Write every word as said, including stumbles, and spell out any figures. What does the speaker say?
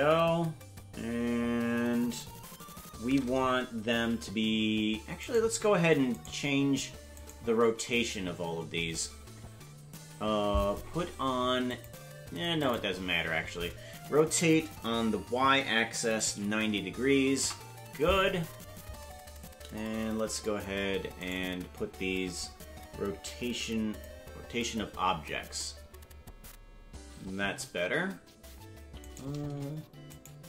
go. And we want them to be... Actually, let's go ahead and change the rotation of all of these. Uh, put on... Eh, no, it doesn't matter, actually. Rotate on the y-axis ninety degrees. Good. And let's go ahead and put these rotation rotation of objects. That's better. Uh,